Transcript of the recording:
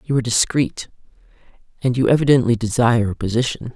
You are discreet, and you evidently desire a position.